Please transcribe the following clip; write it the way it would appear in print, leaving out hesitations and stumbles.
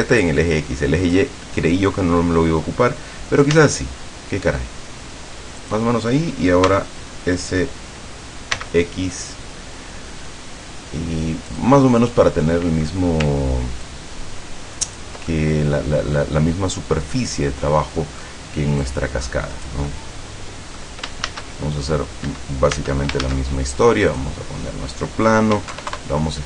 en el eje X. El eje Y creí yo que no me lo iba a ocupar, pero quizás sí. ¿Qué caray? Más o menos ahí, y ahora ese X, y más o menos para tener el mismo, que la misma superficie de trabajo que en nuestra cascada, ¿no? Vamos a hacer básicamente la misma historia. Vamos a poner nuestro plano, lo vamos a